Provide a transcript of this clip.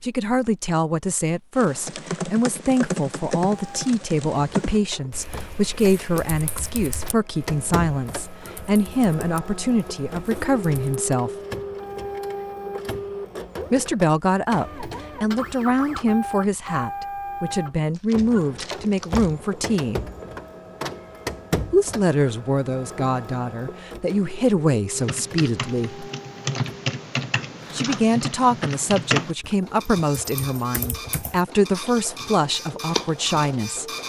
She could hardly tell what to say at first, and was thankful for all the tea-table occupations, which gave her an excuse for keeping silence, and him an opportunity of recovering himself. Mr. Bell got up and looked around him for his hat, which had been removed to make room for tea. "Whose letters were those, goddaughter, that you hid away so speedily?" She began to talk on the subject which came uppermost in her mind after the first flush of awkward shyness,